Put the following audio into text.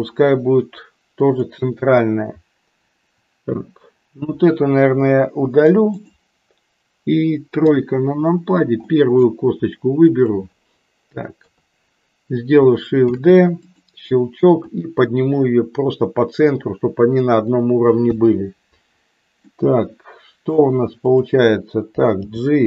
Пускай будет тоже центральная. Так. Вот это, наверное, я удалю. И тройка на нампаде. Первую косточку выберу. Так. Сделаю Shift-D. Щелчок. И подниму ее просто по центру, чтобы они на одном уровне были. Так. Что у нас получается? Так. G.